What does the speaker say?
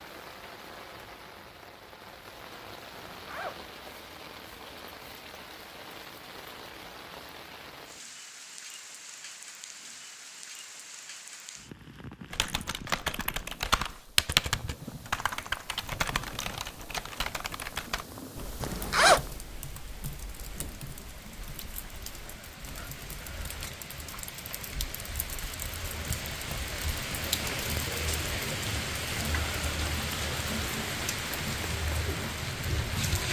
(no speech)